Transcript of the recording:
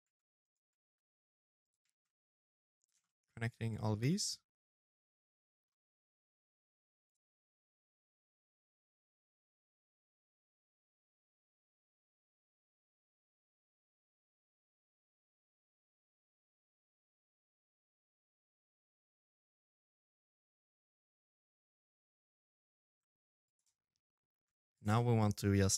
Connecting all these. Now we want to just